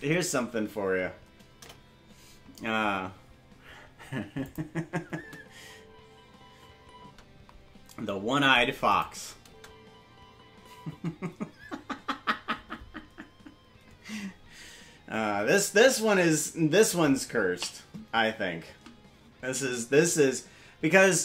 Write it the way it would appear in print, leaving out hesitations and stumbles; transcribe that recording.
Here's something for you. The one-eyed fox. This one's cursed, I think. This is because